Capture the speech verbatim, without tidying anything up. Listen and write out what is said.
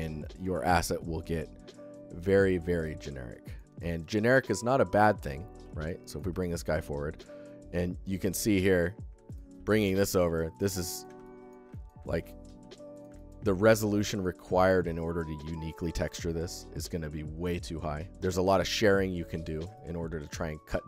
and your asset will get very, very generic. And generic is not a bad thing, right? So if we bring this guy forward, and you can see here, bringing this over, this is like the resolution required in order to uniquely texture this is going to be way too high. There's a lot of sharing you can do in order to try and cut